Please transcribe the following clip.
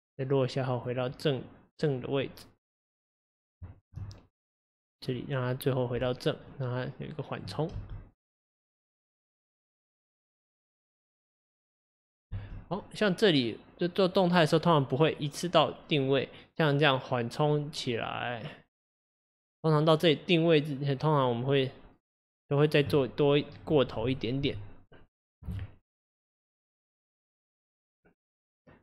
再落下后回到正的位置。这里让它最后回到正，让它有一个缓冲。好，像这里就做动态的时候，通常不会一次到定位，像这样缓冲起来。通常到这里定位之前，通常我们都会再做多过头一点点。